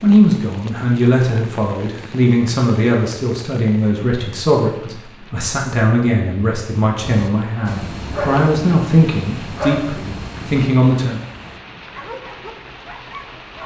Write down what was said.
When he was gone, and Yoletta had followed, leaving some of the others still studying those wretched sovereigns, I sat down again and rested my chin on my hand, for I was now thinking, deeply thinking on the turn.